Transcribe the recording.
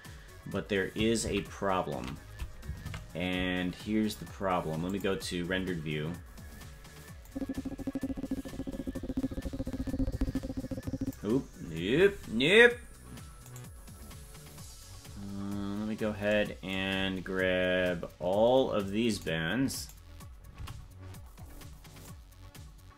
But there is a problem. And here's the problem. Let me go to rendered view. Oop, nope, nope. Let me go ahead and grab all of these bands.